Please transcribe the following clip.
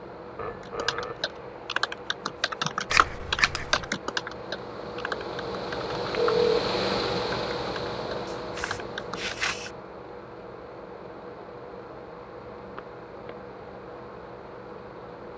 (no speech)